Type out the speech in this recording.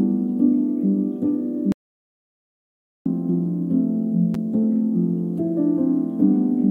(no speech)